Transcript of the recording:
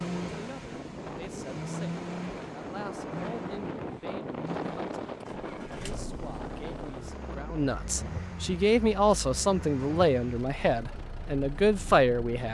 Another, they said the same. At last, an old Indian bade me to come to him. His squaw gave me some ground nuts. She gave me also something to lay under my head, and a good fire we had.